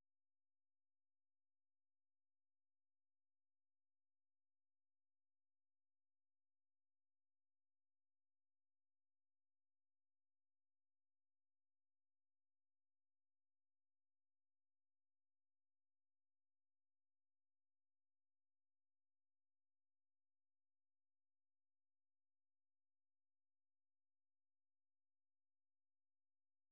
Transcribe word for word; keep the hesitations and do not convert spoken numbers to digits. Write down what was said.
(no speech)